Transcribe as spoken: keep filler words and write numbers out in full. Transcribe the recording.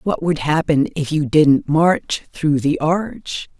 What would happen if you didn't march through the arch?